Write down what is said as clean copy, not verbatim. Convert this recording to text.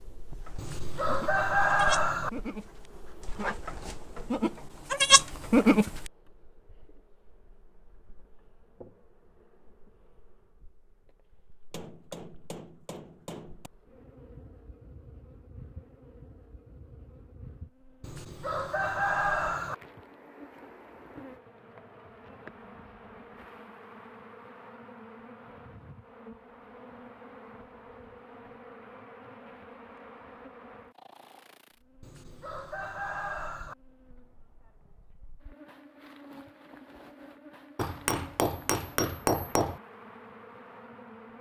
(no speech)